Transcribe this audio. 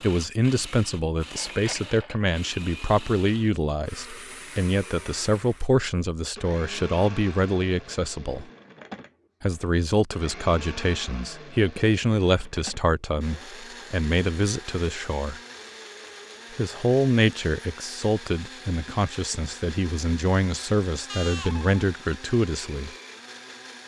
It was indispensable that the space at their command should be properly utilized, and yet that the several portions of the store should all be readily accessible. As the result of his cogitations, he occasionally left his tartan and made a visit to the shore. His whole nature exulted in the consciousness that he was enjoying a service that had been rendered gratuitously.